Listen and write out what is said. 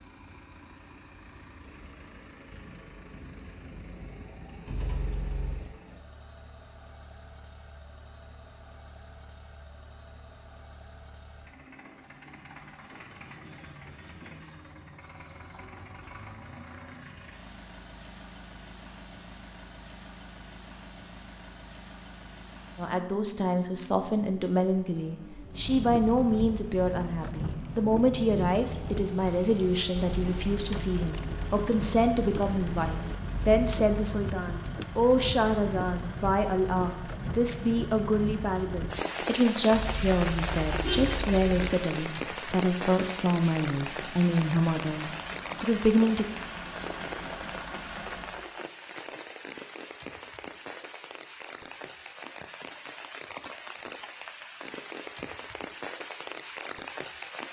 At those times was softened into melancholy. She by no means appeared unhappy. The moment he arrives, it is my resolution that you refuse to see him, or consent to become his wife. Then said the Sultan, O Shahrazad, by Allah, this be a goodly parable. It was just here, he said, just where they sitting, that I first saw my niece, her mother. It was beginning to